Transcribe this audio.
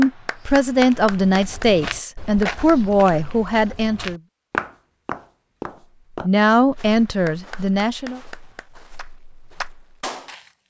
President of the United States, and the poor boy who had entered now entered the National